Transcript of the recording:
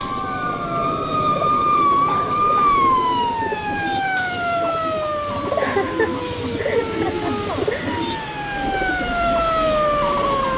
(no speech)